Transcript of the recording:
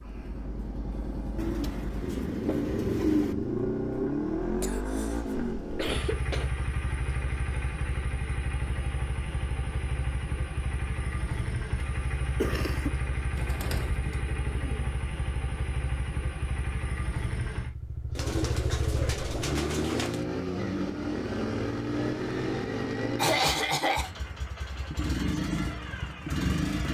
(no speech)